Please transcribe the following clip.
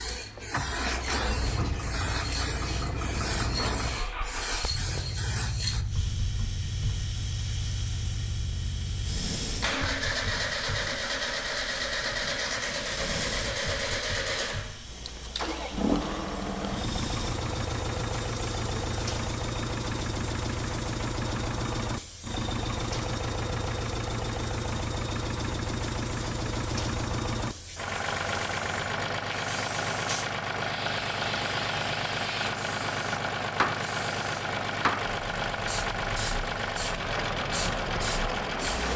(no speech)